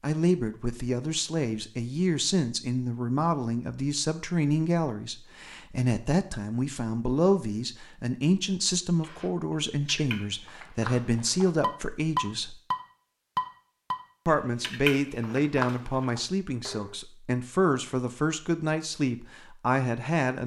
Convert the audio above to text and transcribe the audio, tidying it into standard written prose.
I labored with the other slaves a year since in the remodeling of these subterranean galleries, and at that time we found below these an ancient system of corridors and chambers that had been sealed up for ages. Apartments, bathed and lay down upon my sleeping silks and furs for the first good night's sleep I had had